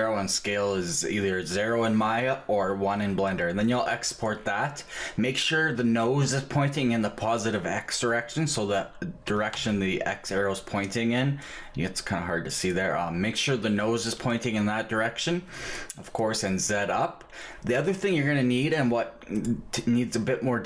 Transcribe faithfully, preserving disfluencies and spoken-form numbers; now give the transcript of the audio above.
and scale is either zero in Maya or one in Blender, and then you'll export that. Make sure the nose is pointing in the positive X direction, so that direction the X arrow is pointing in. It's kind of hard to see there. Um, make sure the nose is pointing in that direction, of course, and Z up. The other thing you're going to need, and what t needs a bit more